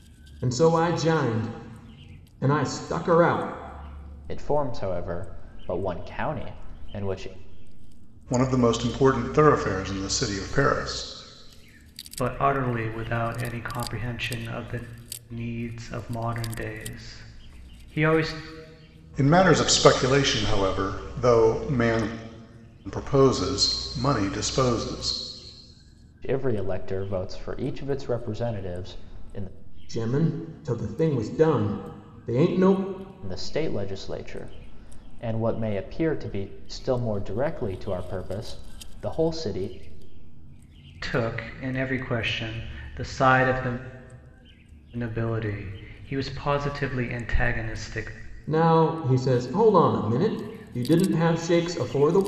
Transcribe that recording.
And so I jined, and I stuck her out. It forms, however, but one county in which one of the most important thoroughfares in the city of Paris. But utterly without any comprehension of the needs of modern days. He always... In matters of speculation, however, though man proposes, money disposes. Every elector votes for each of its representatives in the... Gemmin, till the thing was done, they ain't no... in the state legislature, and what may appear to be still more directly to our purpose, the whole city took, in every question, the side of the nobility. He was positively antagonistic. Now, he says, hold on a minute, you didn't have shakes afore the...